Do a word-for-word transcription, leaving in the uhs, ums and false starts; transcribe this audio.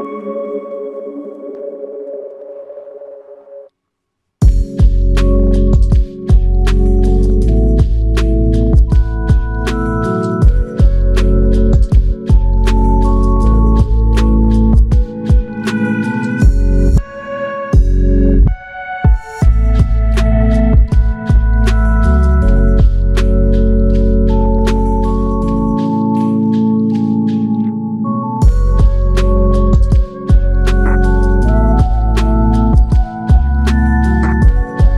(no speech)